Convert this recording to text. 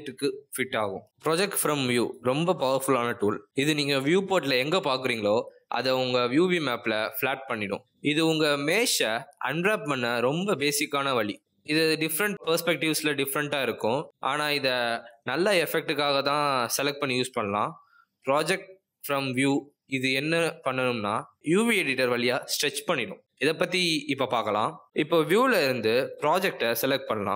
Fit ஆகும். Project from view ரொம்ப பவர்ஃபுல்லான டூல். இது நீங்கள் வியூ போர்ட்டில் எங்கே பார்க்குறீங்களோ அதை உங்கள் வியூவி மேப்பில் ஃப்ளாட் பண்ணிடும். இது உங்கள் மேஷை அன்ராப் பண்ண ரொம்ப பேசிக்கான வழி. இது டிஃப்ரெண்ட் பெர்ஸ்பெக்டிவ்ஸில் டிஃப்ரெண்ட்டாக இருக்கும். ஆனால் இதை நல்ல எஃபெக்ட்டுக்காக தான் செலக்ட் பண்ணி யூஸ் பண்ணலாம். ப்ராஜெக்ட் ஃப்ரம் வியூ இது என்ன பண்ணணும்னா யூவி எடிட்டர் வழியாக ஸ்ட்ரெச் பண்ணிடும். இதை பற்றி இப்போ பார்க்கலாம். இப்போ வியூவில் இருந்து ப்ராஜெக்டை செலக்ட் பண்ணலாம்.